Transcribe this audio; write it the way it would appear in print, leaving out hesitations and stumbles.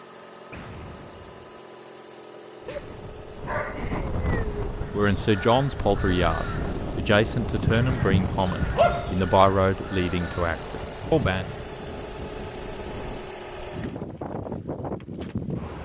We're in Sir John's poultry yard, adjacent to Turnham Green Common, in the by-road leading to Acton. Auban.